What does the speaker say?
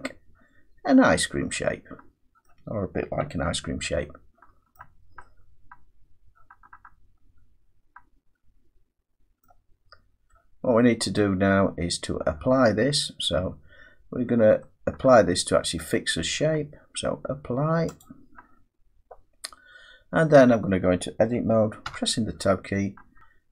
an ice cream shape, or a bit like an ice cream shape. What we need to do now is to apply this. So we're going to apply this to actually fix a shape. So apply, and then I'm going to go into edit mode, pressing the tab key,